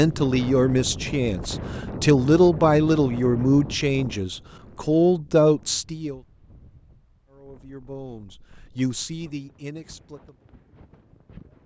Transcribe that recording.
mentally your mischance, till little by little your mood changes. Cold doubt steals the marrow of your bones. You see the inexplicable